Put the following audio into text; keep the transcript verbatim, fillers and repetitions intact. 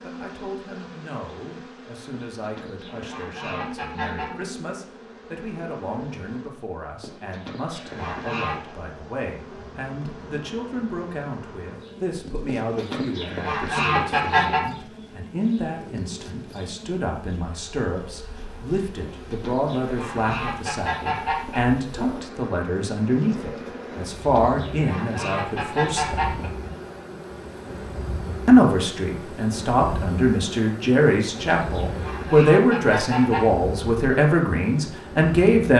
I told him no, as soon as I could hush their shouts of Merry Christmas, that we had a long journey before us and must not alight by the way. And the children broke out with, "This put me out of view of my pursuits for a moment," and in that instant I stood up in my stirrups, lifted the broad leather flap of the saddle, and tucked the letters underneath it, as far in as I could force them. Hanover Street, and stopped under Mister Jerry's chapel, where they were dressing the walls with their evergreens, and gave them